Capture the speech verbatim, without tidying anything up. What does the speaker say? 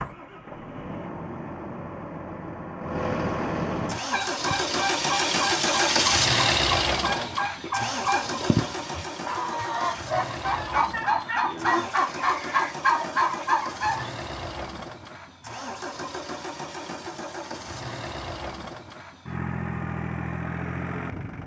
(no speech)